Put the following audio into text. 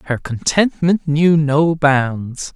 Her contentment knew no bounds.